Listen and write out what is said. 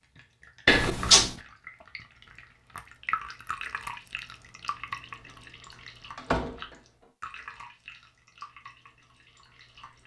(no speech)